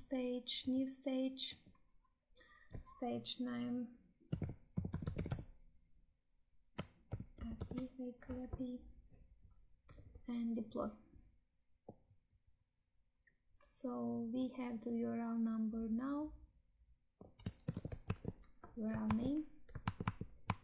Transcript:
stage, new stage, stage name, vehicle B, and deploy. So we have the URL number now, URL name,